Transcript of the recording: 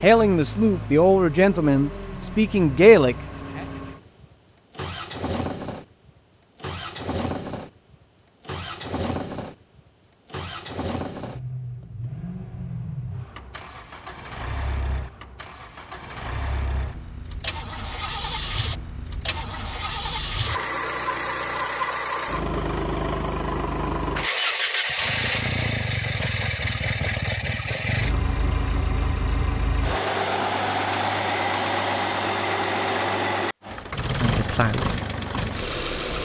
Hailing the sloop, the older gentleman, speaking Gaelic, cloud.